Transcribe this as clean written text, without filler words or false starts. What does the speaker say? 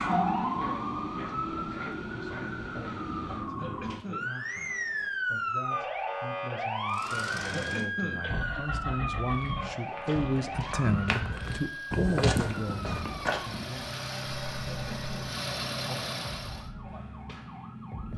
Constance, one should always attend to all of the work.